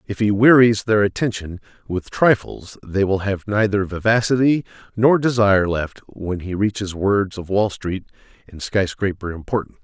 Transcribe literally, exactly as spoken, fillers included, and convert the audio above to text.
If he wearies their attention with trifles, they will have neither vivacity nor desire left when he reaches words of Wall Street and skyscraper importance.